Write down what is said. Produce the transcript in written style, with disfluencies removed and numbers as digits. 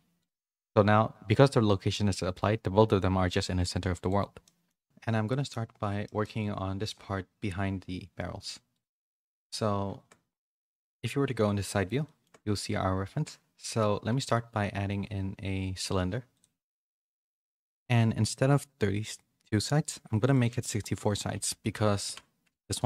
So now, because the location is applied, both of them are just in the center of the world. And I'm going to start by working on this part behind the barrels. So if you were to go in the side view, you'll see our reference. So let me start by adding in a cylinder. And instead of 32 sides, I'm going to make it 64 sides because